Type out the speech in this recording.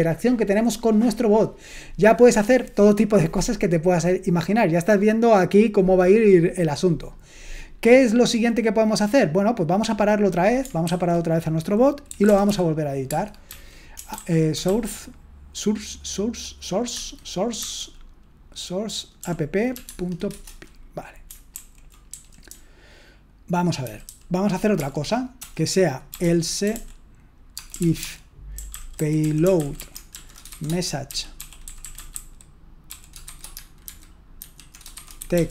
interacción que tenemos con nuestro bot. Ya puedes hacer todo tipo de cosas que te puedas imaginar. Ya estás viendo aquí cómo va a ir el asunto. ¿Qué es lo siguiente que podemos hacer? Bueno, pues vamos a pararlo otra vez. Vamos a parar otra vez a nuestro bot y lo vamos a volver a editar. Source app.py. Vale. Vamos a ver. Vamos a hacer otra cosa que sea else if payload message